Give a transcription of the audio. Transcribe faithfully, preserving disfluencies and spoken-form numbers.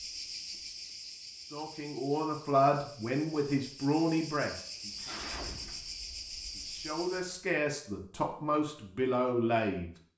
Stalking o'er the flood, when with his brawny breast, his shoulder scarce the topmost billow lave,